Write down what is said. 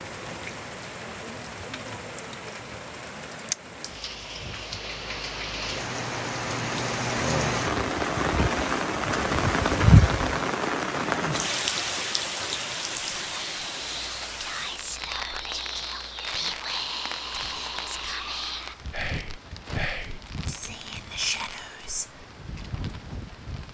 (no speech)